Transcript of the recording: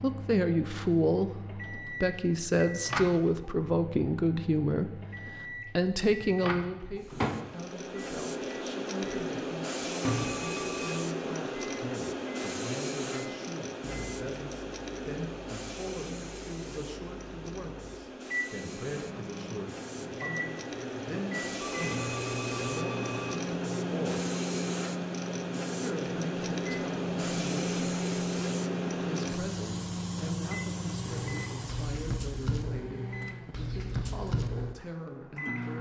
Look there, you fool, Becky said, still with provoking good humor, and taking a little paper out of her belt, she opened it and then a whole is a short to the works, then red is a short to the fire, then terror and